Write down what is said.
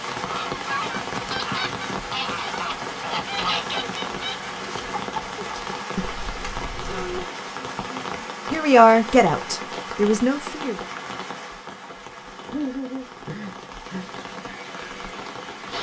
Here we are. Get out. There was no fear.